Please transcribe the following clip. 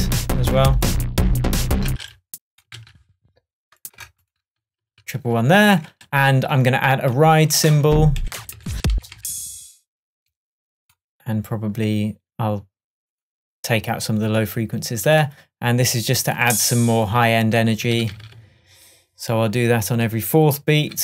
as well. Triple one there. And I'm going to add a ride symbol. And probably I'll take out some of the low frequencies there. And this is just to add some more high-end energy. So I'll do that on every 4th beat.